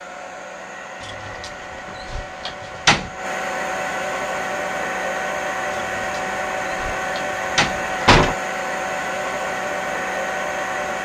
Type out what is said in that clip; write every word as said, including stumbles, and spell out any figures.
(no speech)